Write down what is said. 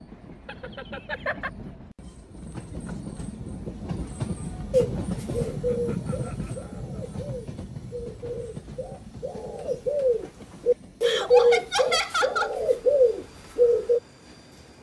(no speech)